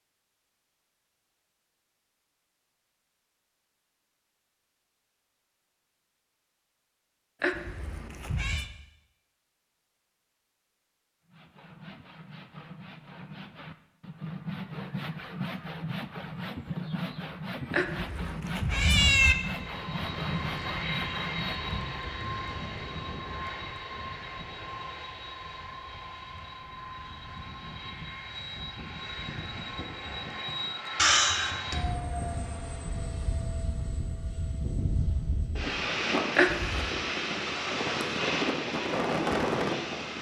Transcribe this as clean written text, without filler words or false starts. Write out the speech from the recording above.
(no speech)